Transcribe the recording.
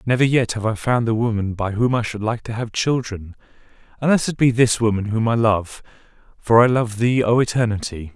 Never yet have I found the woman by whom I should like to have children, unless it be this woman whom I love, for I love thee, O Eternity.